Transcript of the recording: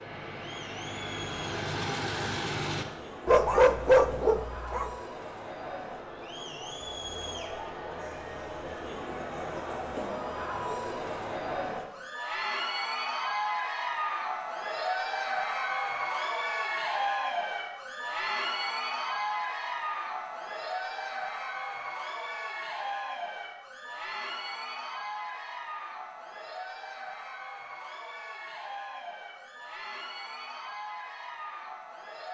(no speech)